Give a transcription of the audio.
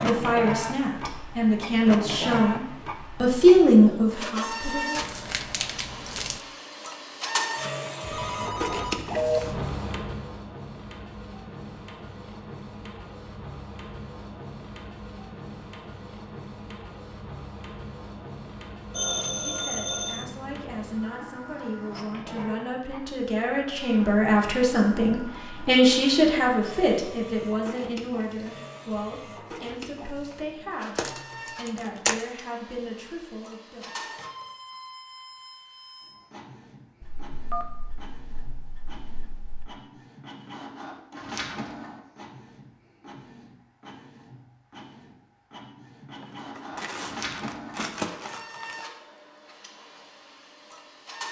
The fire snapped, and the candles shone. A feeling of hospital. Not somebody will want to run up into the garage chamber after something, and she should have a fit if it wasn't in order. Well, and suppose they had, and that there had been a trifle of dust.